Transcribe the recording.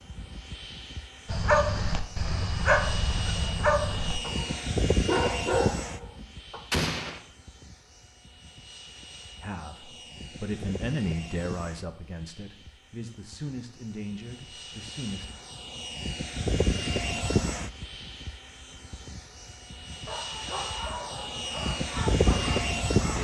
But if an enemy dare rise up against it, it is the soonest endangered, the soonest.